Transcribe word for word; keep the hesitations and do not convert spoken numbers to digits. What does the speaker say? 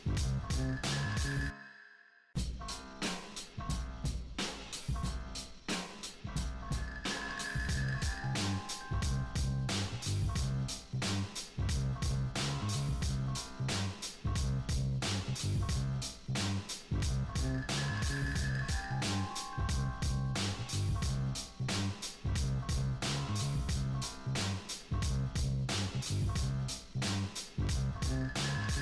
(no speech)